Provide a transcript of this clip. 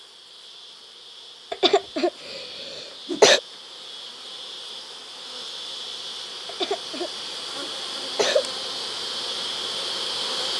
(no speech)